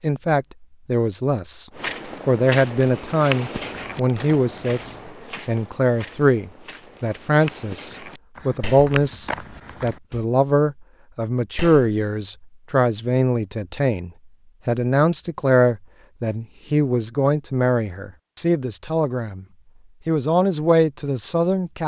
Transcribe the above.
In fact, there was less, for there had been a time when he was 6 and Claire 3, that Frances, with a boldness that the lover of maturer years tries vainly to attain, had announced to Claire that he was going to marry her. He received this telegram. He was on his way to the Southern